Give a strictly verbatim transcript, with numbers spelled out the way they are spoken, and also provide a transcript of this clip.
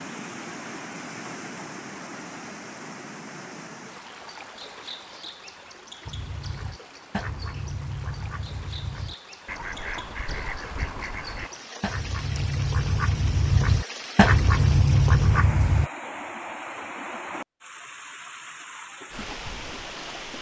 (no speech)